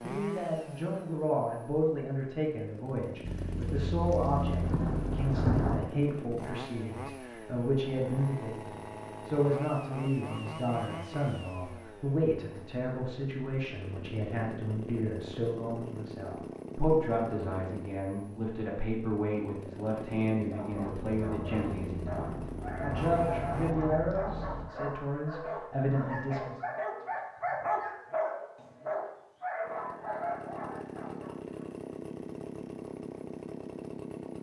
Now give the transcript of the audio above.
He had joined the Raw and boldly undertaken the voyage, with the sole object of canceling the hateful proceedings of which he had vindicated, so as not to leave his daughter and son-in-law the weight of the terrible situation which he had had to endure so long himself. Pope dropped his eyes again, lifted a paperweight with his left hand, and began to play with it gently as he talked. Judge Riberos, said Torres, evidently disconcerted.